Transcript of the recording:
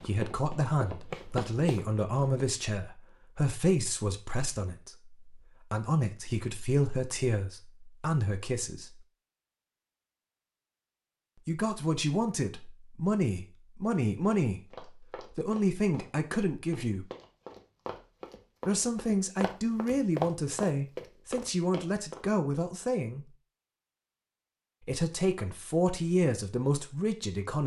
He had caught the hand that lay on the arm of his chair. Her face was pressed on it, and on it he could feel her tears and her kisses. "You got what you wanted. Money, money, money. The only thing I couldn't give you. There's some things I do really want to say, since you won't let it go without saying." It had taken 40 years of the most rigid economy